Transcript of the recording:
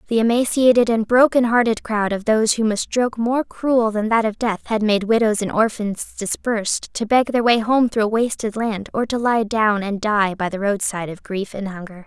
The emaciated and broken-hearted crowd of those whom a stroke more cruel than that of death had made widows and orphans dispersed to beg their way home through a wasted land or to lie down and die by the roadside of grief and hunger.